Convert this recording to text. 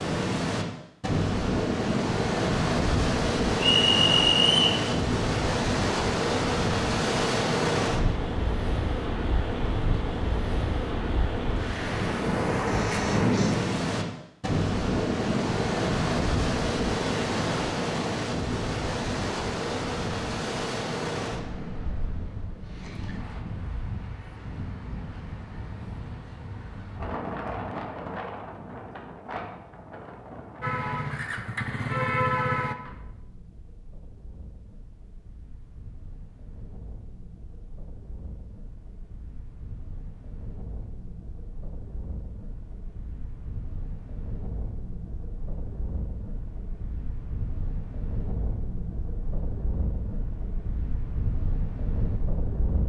(no speech)